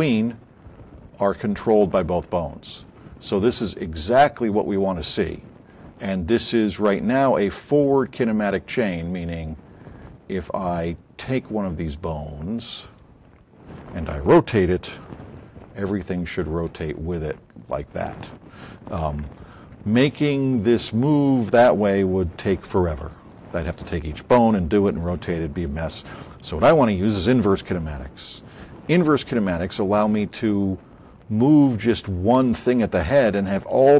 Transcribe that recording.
between are controlled by both bones. So this is exactly what we want to see. And this is right now a forward kinematic chain, meaning if I take one of these bones and I rotate it, everything should rotate with it like that. Making this move that way would take forever. I'd have to take each bone and do it and rotate it, it'd be a mess. So what I want to use is inverse kinematics. Inverse kinematics allow me to move just one thing at the head and have all